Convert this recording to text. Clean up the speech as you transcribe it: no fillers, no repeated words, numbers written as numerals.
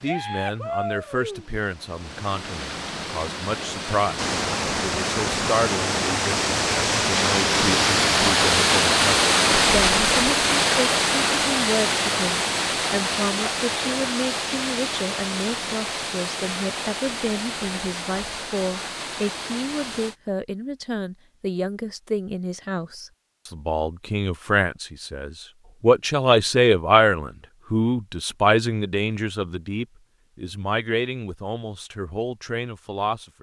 These men, on their first appearance on the continent, caused much surprise. They were so startlingly different from those creatures people had been accustomed to. Then Timothy spoke comforting words to him, and promised that he would make him richer and more prosperous than he had ever been in his life before, if he would give her in return the youngest thing in his house. Sebald, King of France, he says, "What shall I say of Ireland, who, despising the dangers of the deep, is migrating with almost her whole train of philosophers